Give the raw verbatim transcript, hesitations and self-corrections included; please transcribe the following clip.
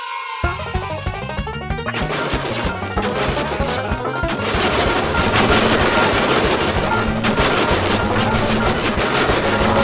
(no speech)